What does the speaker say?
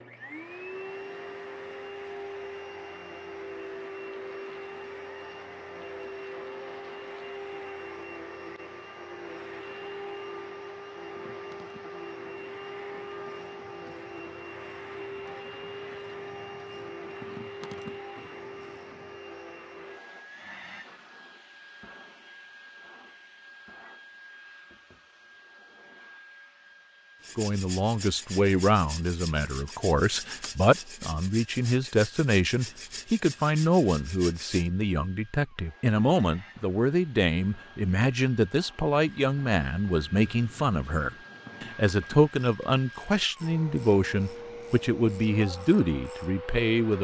Going the longest way round is a matter of course, but on reaching his destination, he could find no one who had seen the young detective. In a moment, the worthy dame imagined that this polite young man was making fun of her, as a token of unquestioning devotion which it would be his duty to repay with